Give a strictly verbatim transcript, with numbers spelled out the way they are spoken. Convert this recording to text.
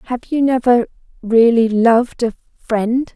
Have you never really loved a friend?